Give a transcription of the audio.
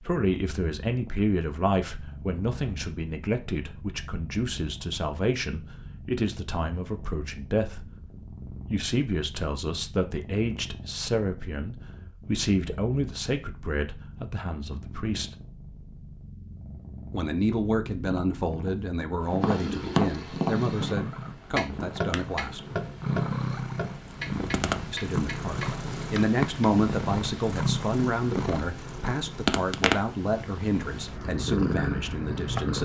Truly, if there is any period of life when nothing should be neglected which conduces to salvation, it is the time of approaching death. Eusebius tells us that the aged Serapion received only the sacred bread at the hands of the priest. When the needlework had been unfolded and they were all ready to begin, their mother said, "Come, that's done at last." Stood in the cart. In the next moment, the bicycle had spun round the corner, passed the cart without let or hindrance, and soon vanished in the distance